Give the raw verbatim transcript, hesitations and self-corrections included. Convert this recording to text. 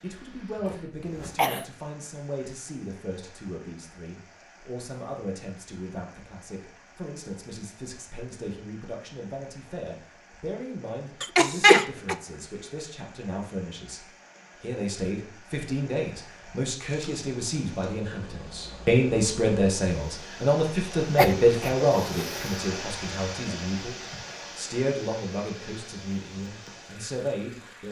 It would be well for the beginning student to find some way to see the first two of these three, or some other attempts to revamp the classic. For instance, Missus Fisk's painstaking reproduction at Vanity Fair, bearing in mind the little differences which this chapter now furnishes. Here they stayed fifteen days, most courteously received by the inhabitants. Again they spread their sails, and on the fifth of May bid farewell to the primitive hospitalities of Newport, steered along the rugged coasts of New England, and surveyed